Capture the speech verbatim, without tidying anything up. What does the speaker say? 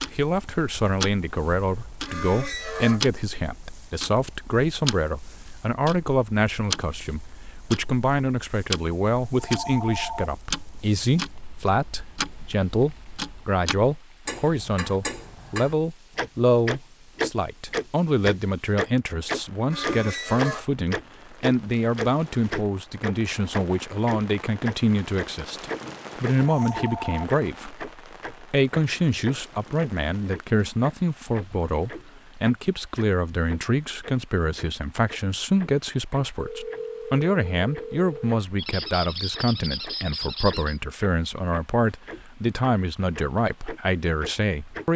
He left her suddenly in the corredor to go and get his hat, a soft, grey sombrero, an article of national costume, which combined unexpectedly well with his English get-up. Easy, flat, gentle, gradual, horizontal, level, low, slight. Only let the material interests once get a firm footing, and they are bound to impose the conditions on which alone they can continue to exist. But in a moment he became grave. A conscientious, upright man that cares nothing for Bordeaux, and keeps clear of their intrigues, conspiracies, and factions, soon gets his passports. On the other hand, Europe must be kept out of this continent, and for proper interference on our part, the time is not yet ripe, I dare say.